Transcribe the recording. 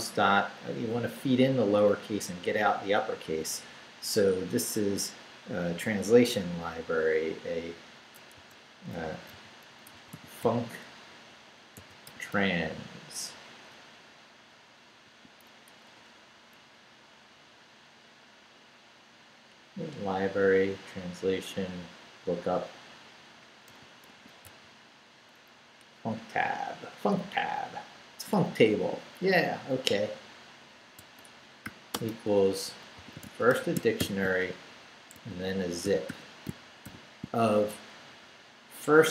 want to feed in the lowercase and get out the uppercase. So this is a translation library, a functrans. Library, translation, lookup, functab, it's func table, yeah, okay, equals first a dictionary and then a zip of first